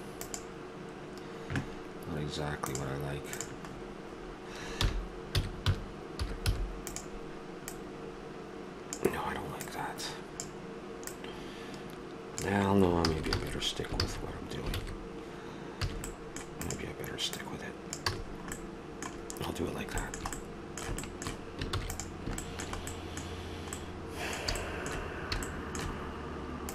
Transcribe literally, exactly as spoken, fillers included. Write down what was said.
Not exactly what I like. No, I don't like that. Now, no, maybe I better stick with what I'm doing. Maybe I better stick with it. I'll do it like that.